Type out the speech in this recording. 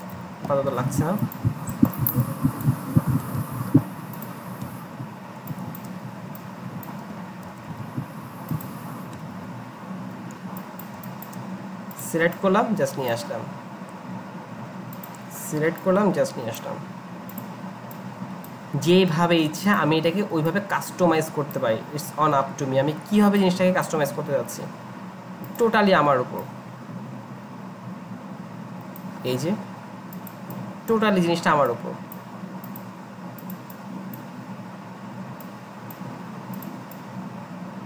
আপাতত লাগছে না। সিলেক্ট করলাম, জাস্ট নিয়ে আসলাম, সিলেক্ট করলাম, জাস্ট নিয়ে আসলাম। যেভাবে ইচ্ছা আমি এটাকে ওইভাবে কাস্টমাইজ করতে পারি। It's on up to me, আমি কীভাবে জিনিসটাকে কাস্টমাইজ করতে যাচ্ছি টোটালি আমার উপর। এই যে টোটালি জিনিসটা আমার উপর।